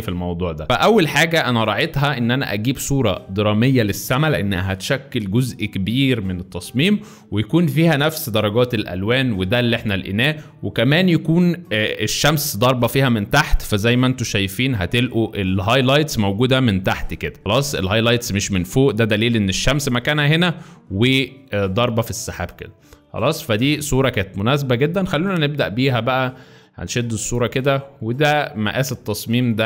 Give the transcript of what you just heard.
في الموضوع ده. فاول حاجه انا راعيتها ان انا اجيب صوره دراميه للسماء لانها هتشكل جزء كبير من التصميم ويكون فيها نفس درجات الالوان، وده اللي احنا لقيناه. وكمان يكون الشمس ضاربه فيها من تحت، فزي ما انتم شايفين هتلقوا الهايلايتس موجوده من تحت كده. خلاص الهايلايتس مش من فوق، ده دليل ان الشمس مكانها هنا وضاربه في السحاب كده. خلاص فدي صوره كانت مناسبه جدا. خلونا نبدا بيها بقى. هنشد الصوره كده، وده مقاس التصميم ده